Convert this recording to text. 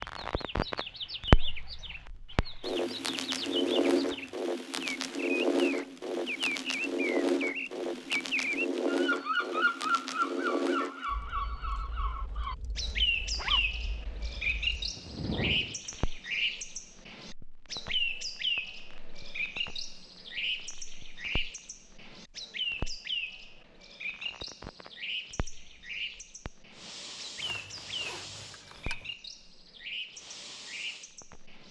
(no speech)